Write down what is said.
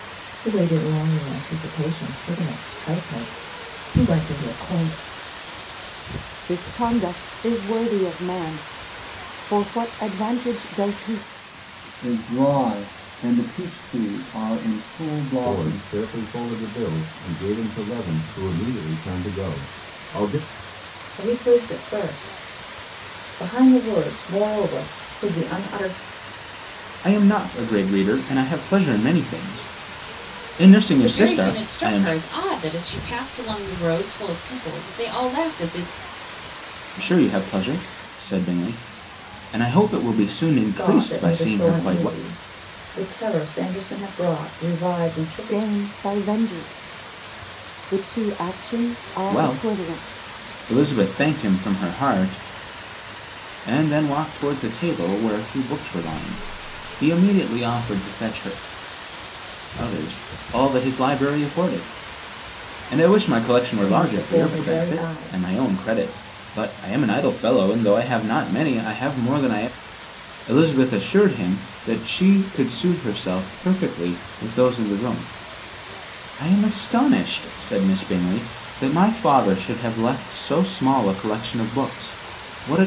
He waited long in anticipation for the next tripod. He went into a cold. His conduct is worthy of man. For what advantage does he? Is dry, and the peach trees are in full blossom. Ford carefully folded the bill and gave him to Levin, who immediately turned to go. But he placed it first. Behind the words, moreover, could be unuttered. I am not a great reader, and I have pleasure in many things. In nursing your sister, it struck her as odd that as she passed along the roads full of people, they all laughed as they... I'm sure you have pleasure, said Bingley, and I hope it will be soon increased by seeing her quite well. The terror Sanderson had brought revived and shook gain by vengeance. The two actions are equivalent. Elizabeth thanked him from her heart, and then walked towards the table where a few books were lying. He immediately offered to fetch her others, all that his library afforded. And I wish my collection were larger for your benefit and my own credit. But I am an idle fellow, and though I have not many, I have more than I have. Elizabeth assured him that she could suit herself perfectly with those in the room. I am astonished, said Miss Bingley, that my father should have left so small a collection of books.